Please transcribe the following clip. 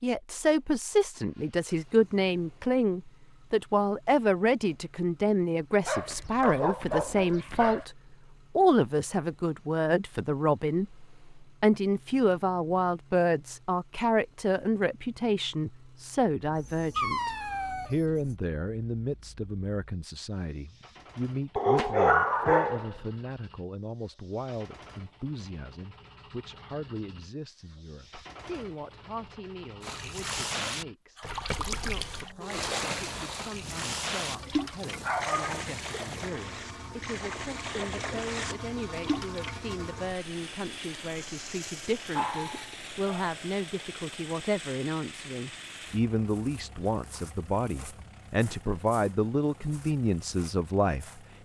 Yet so persistently does his good name cling, that while ever ready to condemn the aggressive sparrow for the same fault, all of us have a good word for the robin, and in few of our wild birds are character and reputation so divergent. Here and there, in the midst of American society, you meet with one full of a fanatical and almost wild enthusiasm which hardly exists in Europe. Seeing what hearty meals the woodpecker makes, it is not surprising that it would sometimes show up to tell it undigested material. It is a question that those, at any rate, who have seen the bird in countries where it is treated differently will have no difficulty whatever in answering. Even the least wants of the body, and to provide the little conveniences of life,